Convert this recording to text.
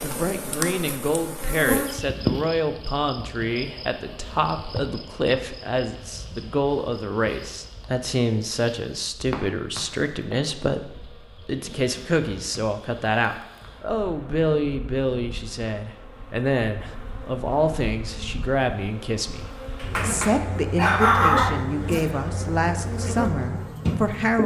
The bright green and gold parrot set the royal palm tree at the top of the cliff as the goal of the race. That seems such a stupid restrictiveness, but it's a case of cookies, so I'll cut that out. "Oh, Billy, Billy," she said. And then, of all things, she grabbed me and kissed me. Accept the invitation you gave us last summer for Harold.